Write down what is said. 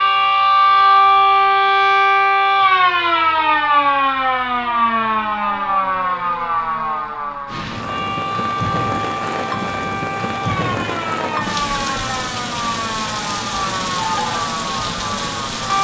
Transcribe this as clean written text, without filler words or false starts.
(no speech)